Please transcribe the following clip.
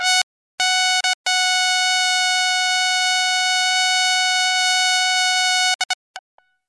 (no speech)